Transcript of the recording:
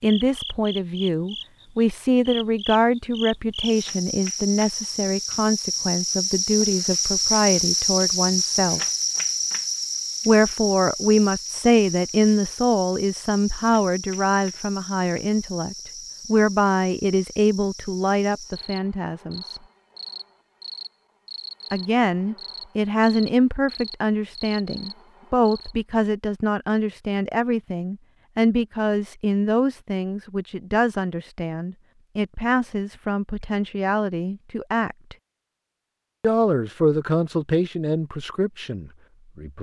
In this point of view, we see that a regard to reputation is the necessary consequence of the duties of propriety toward oneself. Wherefore, we must say that in the soul is some power derived from a higher intellect, whereby it is able to light up the phantasms. Again, it has an imperfect understanding, both because it does not understand everything, and because in those things which it does understand, it passes from potentiality to act. $1 for the consultation and prescription.